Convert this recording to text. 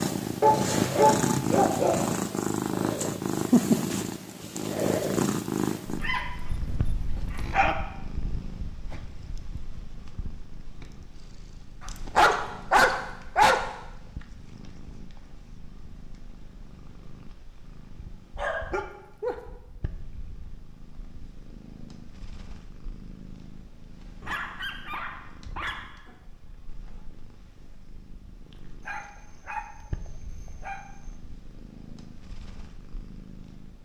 (no speech)